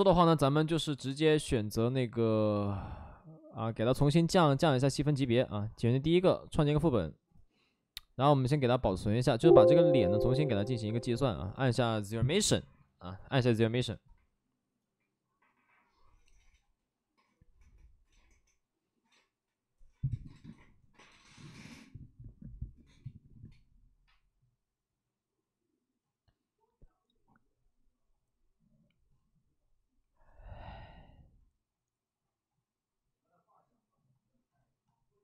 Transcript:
的话呢，咱们就是直接选择那个给它重新降一下细分级别啊，选择第一个，创建一个副本，然后我们先给它保存一下，就是把这个脸呢重新给它进行一个计算啊，按下 Zero Mission 啊，按下 Zero Mission。